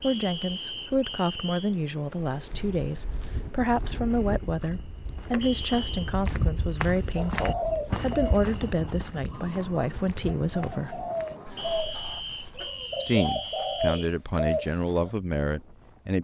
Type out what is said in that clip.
Lord Jenkins, who had coughed more than usual the last 2 days, perhaps from the wet weather, and whose chest in consequence was very painful, had been ordered to bed this night by his wife when tea was over. Esteem, founded upon a general love of merit and a